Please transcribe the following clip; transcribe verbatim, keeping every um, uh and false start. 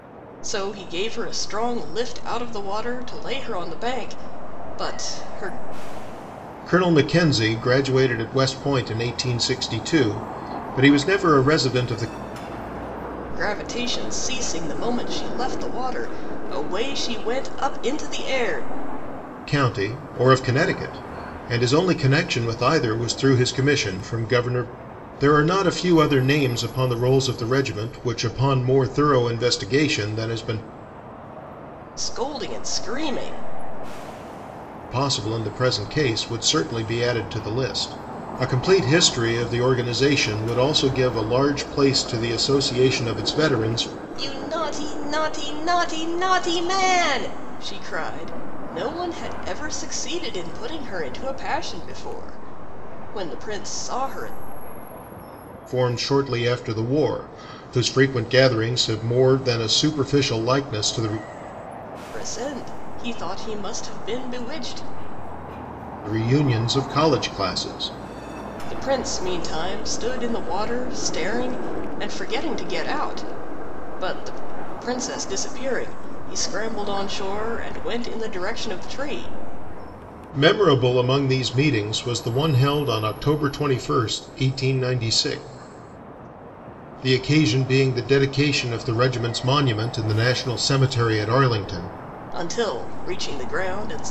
So he gave her a strong lift out of the water to lay her on the bank, but her... Colonel Mackenzie graduated at West Point in eighteen sixty-two, but he was never a resident of the... Gravitation ceasing the moment she left the water, away she went up into the air. County, or of Connecticut, and his only connection with either was through his commission from Governor... There are not a few other names upon the rolls of the regiment, which upon more thorough investigation than has been... Scolding and screaming. Possible in the present case would certainly be added to the list. A complete history of the organization would also give a large place to the association of its veterans. "You naughty, naughty, naughty, naughty man!" she cried. No one had ever succeeded in putting her into a passion before. When the prince saw her... formed shortly after the war, whose frequent gatherings have more than a superficial likeness to the... Resend. He thought he must have been bewitched. Reunions of college classes. The prince, meantime, stood in the water, staring, and forgetting to get out. But the princess disappearing, he scrambled on shore and went in the direction of the tree. Memorable among these meetings was the one held on October twenty-first, eighteen ninety-six. The occasion being the dedication of the regiment's monument in the National Cemetery at Arlington. Until, reaching the ground and